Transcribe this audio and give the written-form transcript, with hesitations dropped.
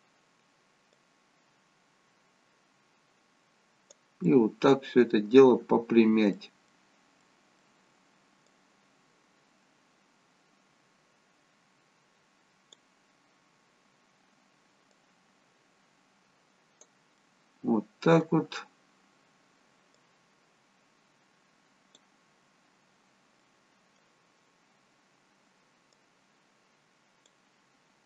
И вот так все это дело попрямять. Вот так вот.